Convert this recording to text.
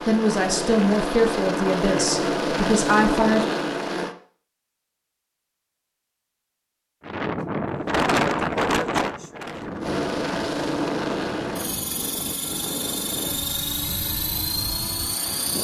Then was I still more fearful of the abyss, because I fired...